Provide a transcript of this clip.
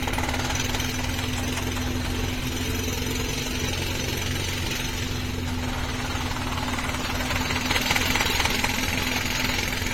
(no speech)